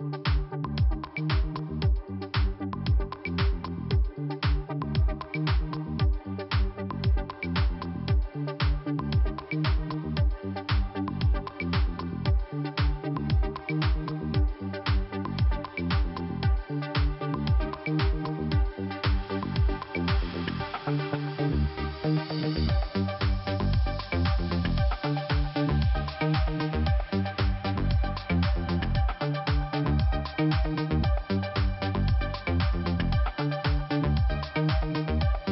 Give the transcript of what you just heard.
(no speech)